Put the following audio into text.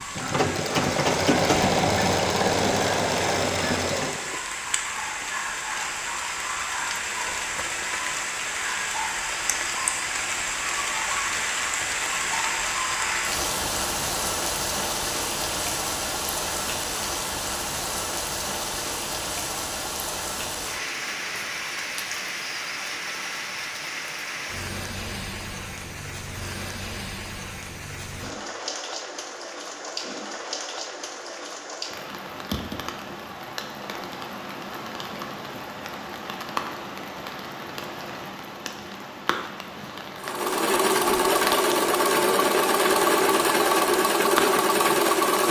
(no speech)